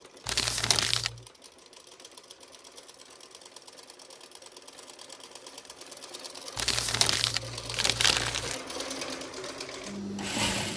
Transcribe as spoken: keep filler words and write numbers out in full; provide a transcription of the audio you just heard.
(no speech)